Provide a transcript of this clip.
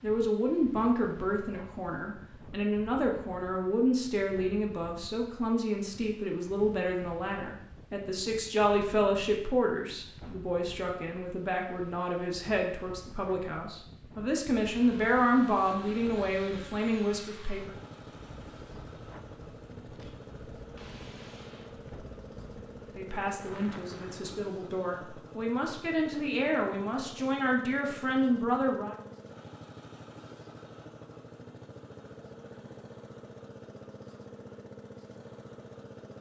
There was a wooden bunk or berth in a corner, and in another corner a wooden stair leading above, so clumsy and steep that it was little better than a ladder. "At the Six Jolly Fellowship Porters," the boy struck in, with a backward nod of his head towards the public house. Of this commission the bare-armed Bob leading the way with a flaming wisp of paper. They passed the lintels of its hospitable door. "We must get into the air. We must join our dear friend and brother Ryan."